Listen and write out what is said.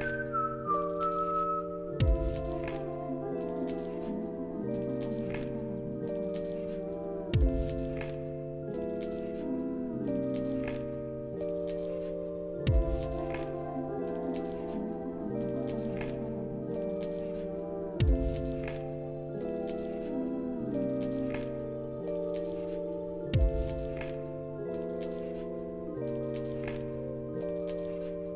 (no speech)